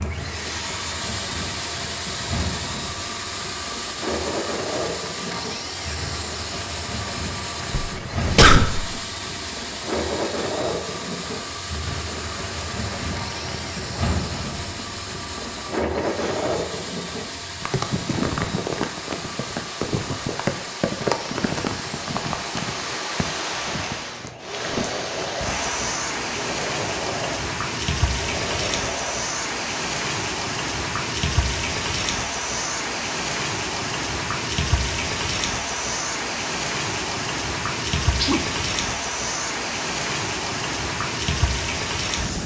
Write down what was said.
(no speech)